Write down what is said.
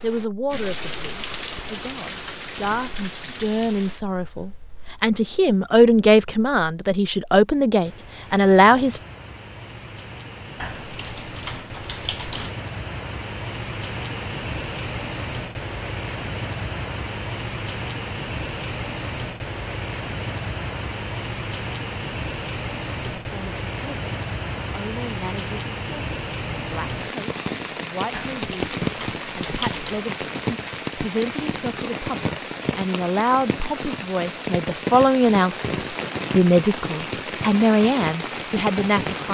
There was a warder of the blue, a god, dark and stern and sorrowful, and to him Odin gave command that he should open the gate and allow his presented himself to the public, and in a loud, pompous voice made the following announcement in their discourse. And Marianne, who had the knack of